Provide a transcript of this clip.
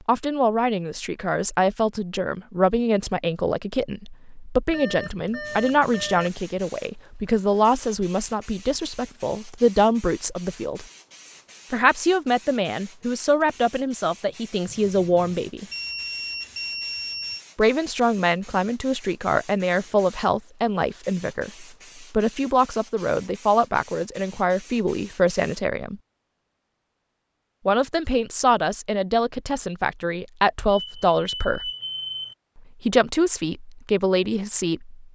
Often while riding the streetcars I have felt a germ rubbing against my ankle like a kitten. But being a gentleman, I did not reach down and kick it away, because the law says we must not be disrespectful to the dumb brutes of the field. Perhaps you have met the man who is so wrapped up in himself that he thinks he is a warm baby. Brave and strong men climb into a streetcar and they are full of health and life and vigor. But a few blocks up the road they fall out backwards and inquire feebly for a sanitarium. One of them paints sawdust in a delicatessen factory at $12 per. He jumped to his feet, gave a lady his seat,